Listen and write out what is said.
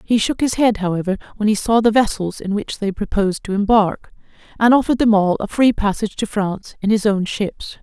He shook his head, however, when he saw the vessels in which they proposed to embark, and offered them all a free passage to France in his own ships.